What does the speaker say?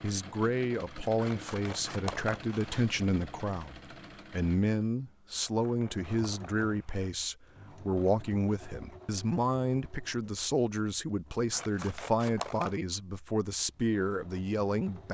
His gray, appalling face had attracted attention in the crowd, and men, slowing to his dreary pace, were walking with him. His mind pictured the soldiers who would place their defiant bodies before the spear of the yelling